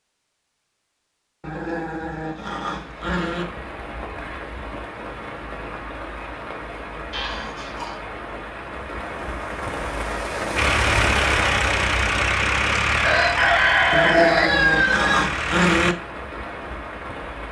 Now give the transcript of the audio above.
(no speech)